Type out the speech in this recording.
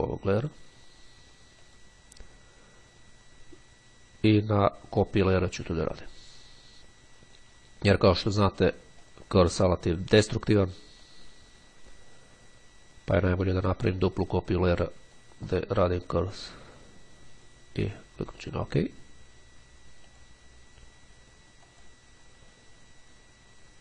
All clear. I na copy layera ću to da radim. Jer kao što znate, curl salat je destruktivan, pa je najbolje da napravim duplu kopiju layera gdje radim curls. I kliknut ću na OK.